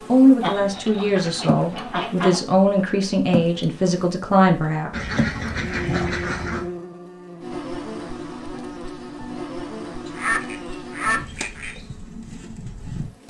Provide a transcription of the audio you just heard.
Only within the last 2 years or so, with his own increasing age and physical decline, perhaps.